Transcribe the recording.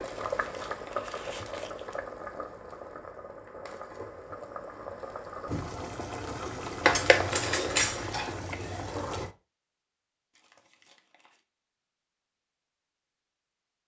(no speech)